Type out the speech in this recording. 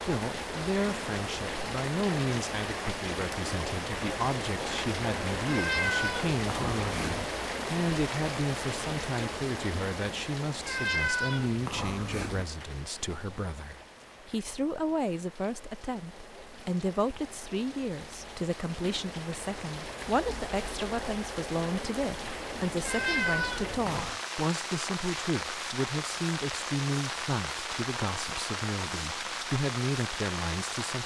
Still, their friendship by no means adequately represented the object she had in view when she came to London, and it had been for some time clear to her that she must suggest a new change of residence to her brother. He threw away the first attempt and devoted 3 years to the completion of the second. One of the extra weapons was loaned to Dick, and the second went to Tom. Once the simple truth would have seemed extremely flat to the gossips of Milby, who had made up their minds to some